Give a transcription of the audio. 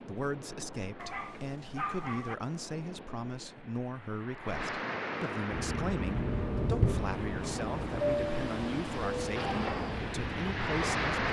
The words escaped, and he could neither unsay his promise nor her request, of them exclaiming, "Don't flatter yourself that we depend on you for our safety, to any place as